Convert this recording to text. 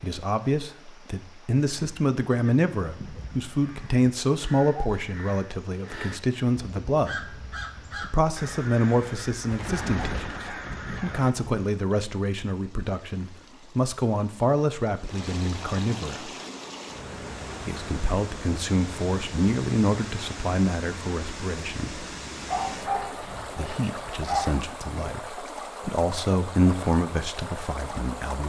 It is obvious that in the system of the graminivora, whose food contains so small a portion relatively of the constituents of the blood, the process of metamorphosis in existing tissues, and consequently the restoration or reproduction, must go on far less rapidly than in carnivora. He is compelled to consume force merely in order to supply matter for respiration, the heat which is essential to life, but also in the form of vegetable fiber and alveoli.